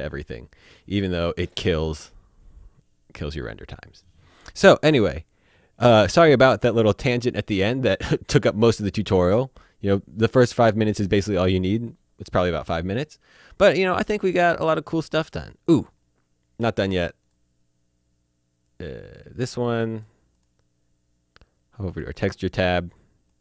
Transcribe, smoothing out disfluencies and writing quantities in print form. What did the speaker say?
everything, even though it kills your render times. So anyway, sorry about that little tangent at the end that took up most of the tutorial. The first 5 minutes is basically all you need. It's probably about 5 minutes. But, I think we got a lot of cool stuff done. Ooh, not done yet. This one. Over to our texture tab.